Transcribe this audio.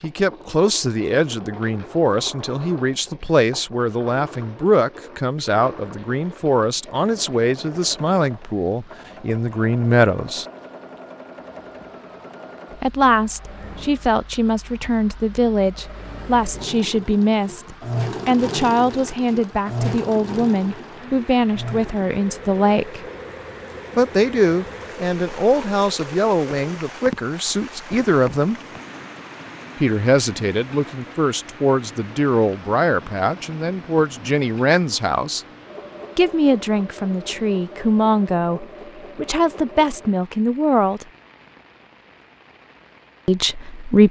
He kept close to the edge of the green forest until he reached the place where the Laughing Brook comes out of the green forest on its way to the Smiling Pool in the green meadows. At last, she felt she must return to the village, lest she should be missed, and the child was handed back to the old woman, who vanished with her into the lake. But they do, and an old house of Yellowwing the Flicker suits either of them. Peter hesitated, looking first towards the dear old briar patch and then towards Jenny Wren's house. "Give me a drink from the tree, Kumongo, which has the best milk in the world."